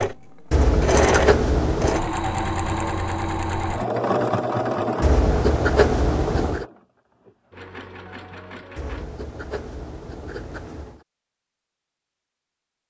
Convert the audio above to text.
(no speech)